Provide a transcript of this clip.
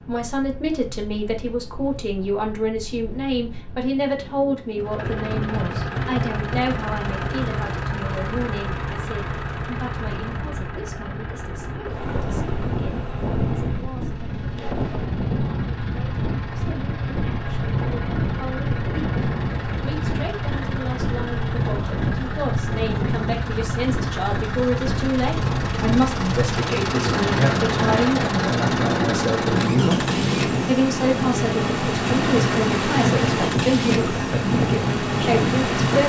My son admitted to me that he was courting you under an assumed name, but he never told me what the name was." "I don't know how I may feel about it tomorrow morning," I said, but my impulse at this moment is decidedly to speak again, as it was at the beginning. "Read straight down to the last line at the bottom, but in God's name come back to your senses, child, before it is too late." "I must investigate this when I have the time, and I find myself in Geneva." Having so far settled the question to his own entire satisfaction, he looked up at me again. "Oh, it's perfectly